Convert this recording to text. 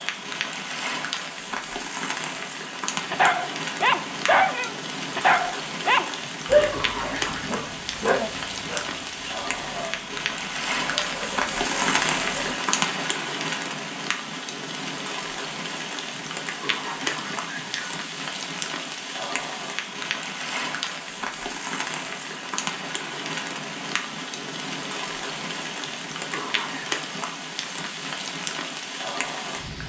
(no speech)